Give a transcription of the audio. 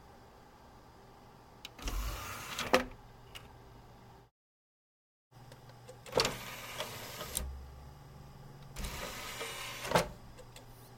(no speech)